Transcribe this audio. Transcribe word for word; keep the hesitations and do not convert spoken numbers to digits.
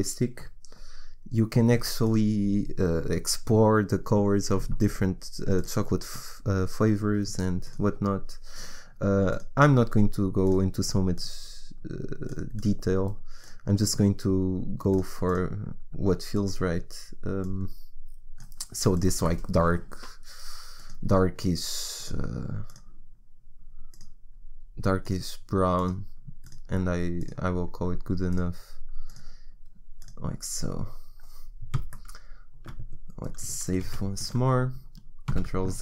You can actually uh, explore the colors of different uh, chocolate f uh, flavors and whatnot. Uh, I'm not going to go into so much uh, detail. I'm just going to go for what feels right. Um, so this like dark, darkish, uh, darkish brown, and I I will call it good enough. Like so. Let's save once more. Control Z.